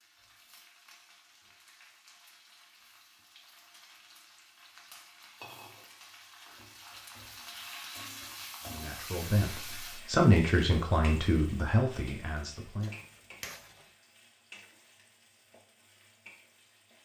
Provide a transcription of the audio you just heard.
Natural bent. Some natures incline to the healthy as the plant.